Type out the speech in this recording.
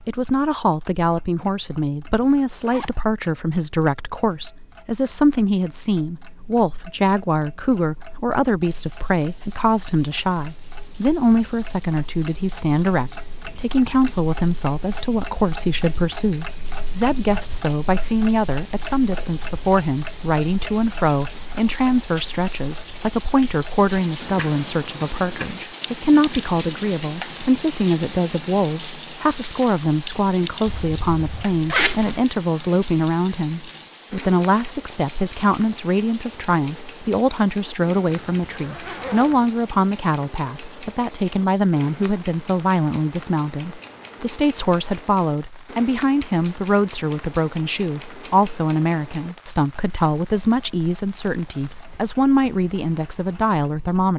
It was not a halt the galloping horse had made, but only a slight departure from his direct course, as if something he had seen, wolf, jaguar, cougar, or other beast of prey, had caused him to shy. Then only for a second or two did he stand erect, taking counsel with himself as to what course he should pursue. Zeb guessed so by seeing the other, at some distance before him, riding to and fro, in transverse stretches, like a pointer quartering the stubble in search of a partridge. It cannot be called agreeable, consisting as it does of wolves, half a score of them squatting closely upon the plain, and at intervals loping around him. With an elastic step, his countenance radiant of triumph, the old hunter strode away from the tree, no longer upon the cattle path, but that taken by the man who had been so violently dismounted. The States horse had followed, and behind him the roadster with the broken shoe, also an American. Stump could tell with as much ease and certainty as one might read the index of a dial or thermometer.